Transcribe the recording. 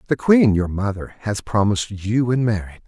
The queen, your mother, has promised you in marriage.